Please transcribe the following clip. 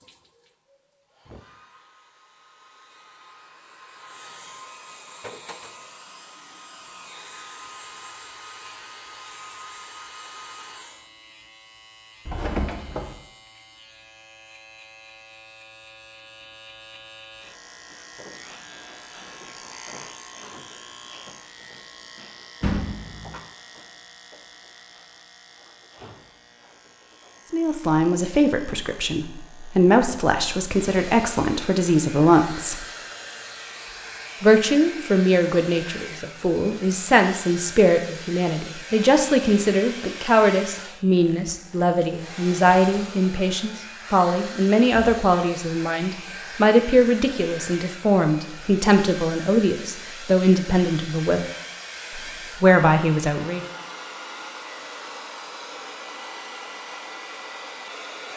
Snail slime was a favorite prescription, and mouse flesh was considered excellent for disease of the lungs. Virtue, for mere good nature is a fool, is sense and spirit with humanity. They justly consider that cowardice, meanness, levity, anxiety, impatience, folly, and many other qualities of the mind might appear ridiculous and deformed, contemptible and odious, though independent of the will. Whereby he was outraged.